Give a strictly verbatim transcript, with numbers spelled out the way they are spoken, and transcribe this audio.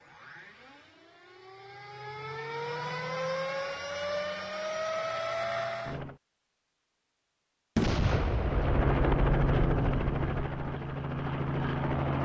(no speech)